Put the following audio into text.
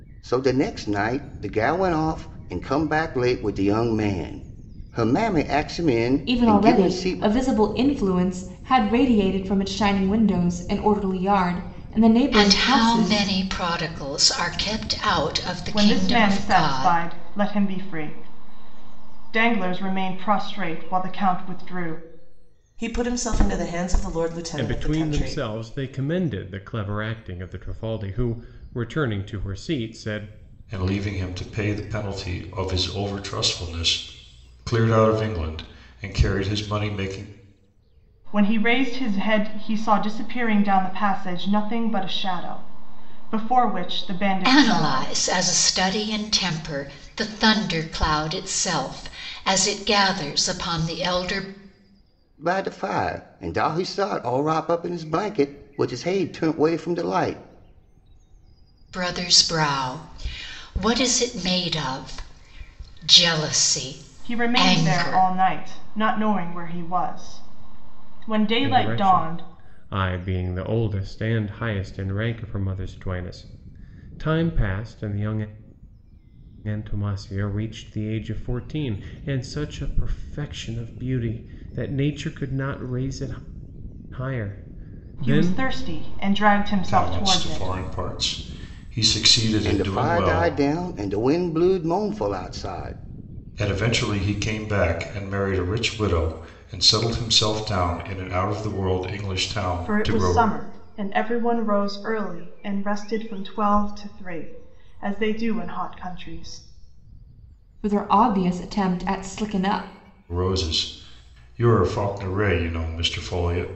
So the next night, the gal went off and come back late with the young man. Her mammy asked him in. Even already, a visible influence had radiated from its shining windows and orderly yard, and the neighboring houses. And how many prodigals are kept out of the kingdom of God? When this man is satisfied, let him be free. Danglars remained prostrate while the Count withdrew. He put himself into the hands of the Lord Lieutenant of the country. And between themselves they commended the clever acting of the Trifaldi, who, returning to her seat, said, and leaving him to pay the penalty of his over-trustfulness, cleared out of England and carried his money-making. When he raised his head, he saw disappearing down the passage nothing but a shadow, before which the bandit analyze as a study in temper the thunder cloud itself as it gathers upon the elder by the fire, and thou he saw it all wrapped up in his blanket with his head turned away from the light. Brother's brow, what is it made of? Jealousy. He remained there all night, not knowing where he was. When daylight dawned, I being the oldest and highest in rank of her mother's duennas, time passed, and the young Antonomasia reached the age of 14, and such a perfection of beauty that nature could not raise it higher. He was thirsty and dragged himself towards it. Foreign parts. He succeeded in doing well. And the fire died down, and the wind blew mournful outside. And eventually he came back and married a rich widow and settled himself down in an out-of-the-world English town. For it was summer, and everyone rose early and rested from 12 to 3, as they do in hot countries. With her obvious attempt at slicking up. Roses. You're a Falkner Ray, you know, Mr. Folliot.